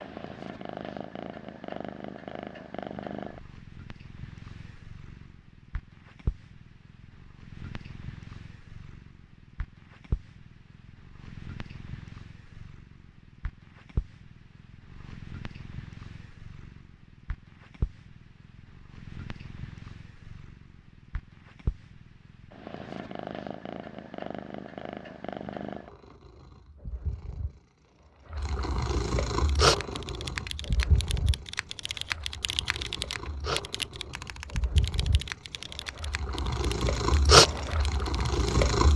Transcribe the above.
(no speech)